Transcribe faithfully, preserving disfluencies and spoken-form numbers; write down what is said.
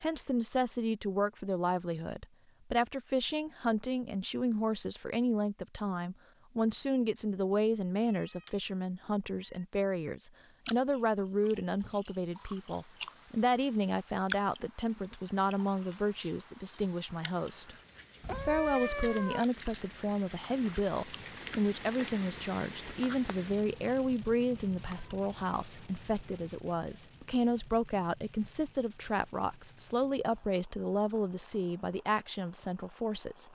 hence the necessity to work for their livelihood. But after fishing, hunting, and shoeing horses for any length of time, one soon gets into the ways and manners of fishermen, hunters, and farriers, and other rather rude and uncultivated people, and that evening I found out that temperance was not among the virtues that distinguished my host. The farewell was put in the unexpected form of a heavy bill, in which everything was charged, even to the very air we breathed in the pastoral house, infected as it was. Volcanoes broke out. It consisted of trap rocks, slowly upraised to the level of the sea by the action of central forces.